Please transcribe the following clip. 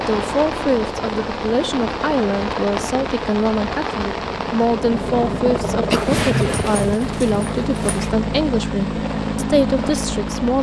Though 4/5 of the population of Ireland were Celtic and Roman Catholic, more than 4/5 of the property of Ireland belonged to the Protestant Englishmen. The state of districts more